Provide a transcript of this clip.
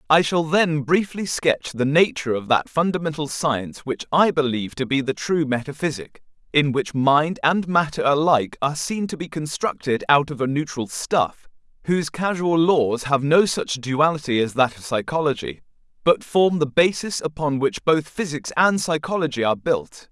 I shall then briefly sketch the nature of that fundamental science which I believe to be the true metaphysic, in which mind and matter alike are seen to be constructed out of a neutral stuff, whose causal laws have no such duality as that of psychology, but form the basis upon which both physics and psychology are built.